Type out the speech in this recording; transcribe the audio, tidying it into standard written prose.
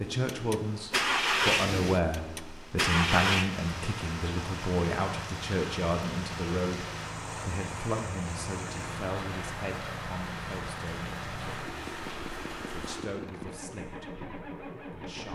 The churchwardens were unaware that in banging and kicking the little boy out of the churchyard and into the road, they had flung him so that he fell with his head upon the curbstone. The stone was of slate, and sharp.